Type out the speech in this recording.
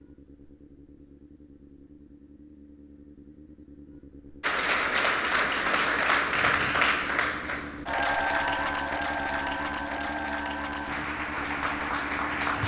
(no speech)